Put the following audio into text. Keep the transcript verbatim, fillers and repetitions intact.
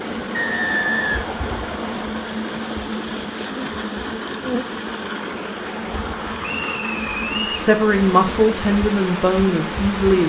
Severing muscle, tendon and bone as easily